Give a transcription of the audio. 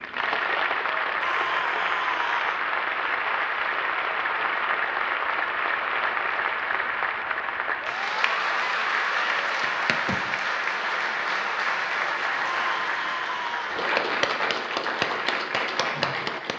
(no speech)